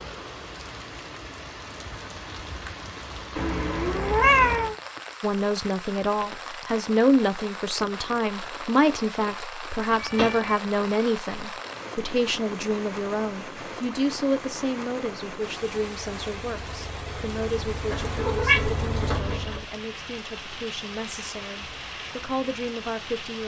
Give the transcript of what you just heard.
One knows nothing at all, has known nothing for some time, might, in fact, perhaps never have known anything. Quotation of a dream of your own. You do so with the same motives with which the dream censor works, the motives with which it produces the dreamer's notion and makes the interpretation necessary. Recall the dream of our 50-year-old